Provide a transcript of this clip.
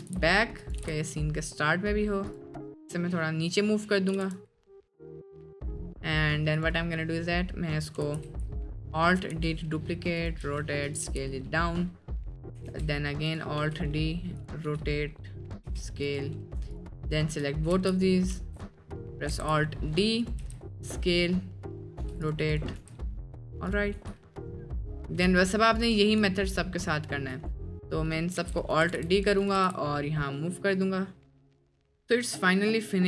Back, क्या ये scene के स्टार्ट में भी हो। इसे मैं थोड़ा नीचे मूव कर दूंगा and then what I am gonna do is that मैं इसको Alt D to duplicate, rotate, scale it down, then again Alt D, rotate, scale, then select both of these, press Alt D, scale, rotate. Alright, then बस अब आपने यही method सबके साथ करना है। तो मैं इन सबको Alt D करूँगा और यहाँ मूव कर दूँगा। तो इट्स फाइनली फिनिश।